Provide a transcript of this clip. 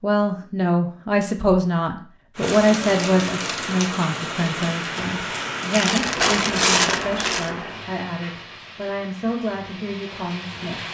Well, no, I suppose not. But what I said was of no consequence, I explained. Then, looking at the fresh start, I added, but I am so glad to hear you call me Smith.